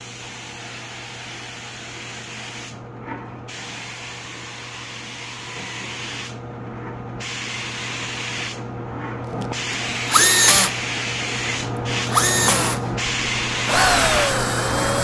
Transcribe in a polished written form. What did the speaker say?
(no speech)